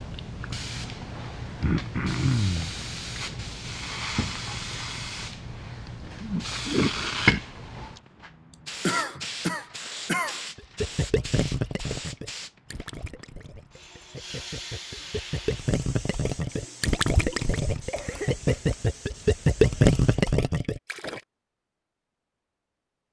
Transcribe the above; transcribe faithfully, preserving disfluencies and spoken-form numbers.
(no speech)